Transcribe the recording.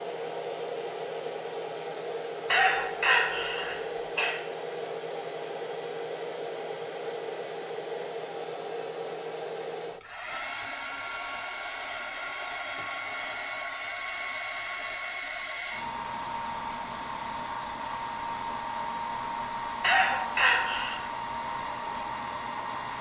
(no speech)